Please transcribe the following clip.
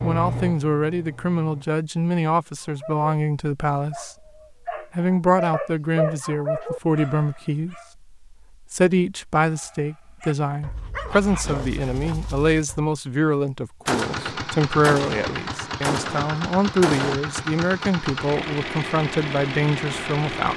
When all things were ready, the criminal judge and many officers belonging to the palace, having brought out their Grand Vizier with the 40 Bermukkees, set each by the stake design. Presence of the enemy allays the most virulent of quarrels, temporarily at least. Jamestown, on through the years, the American people were confronted by dangers from without.